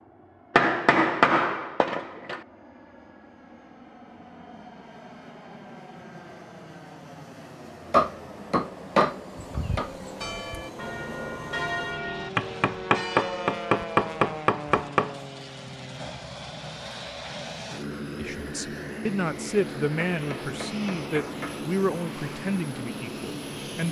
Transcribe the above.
Did not sit, the man would perceive that we were only pretending to be equal, and